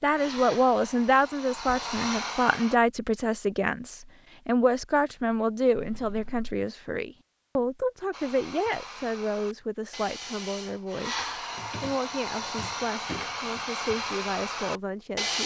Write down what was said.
That is what Wallace and thousands of Scotchmen have fought and died to protest against, and what Scotchmen will do until their country is free." "Oh, don't talk of it yet," said Rose, with a slight tremble in her voice, and looking at Elsie's flushed, conscious safety by a spill of unshed tears.